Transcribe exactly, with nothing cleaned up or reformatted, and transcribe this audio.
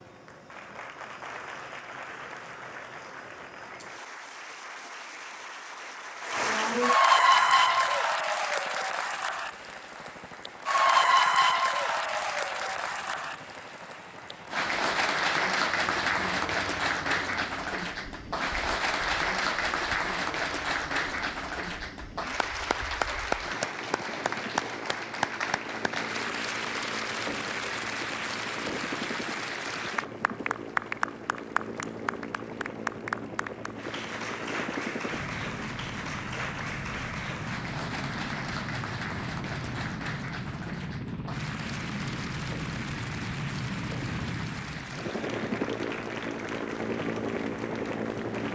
(no speech)